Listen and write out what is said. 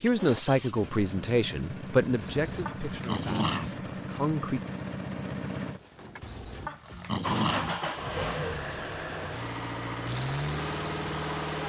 Here's no psychical presentation, but an objective picture of that concrete.